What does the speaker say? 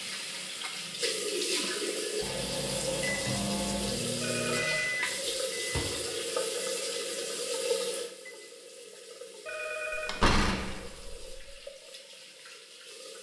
(no speech)